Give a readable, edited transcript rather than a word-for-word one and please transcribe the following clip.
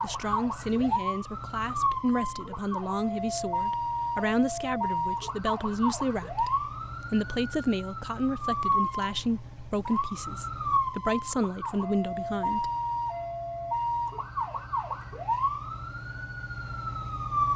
The strong sinewy hands were clasped and rested upon the long heavy sword, around the scabbard of which the belt was loosely wrapped, and the plates of mail caught and reflected in flashing, broken pieces, the bright sunlight from the window behind.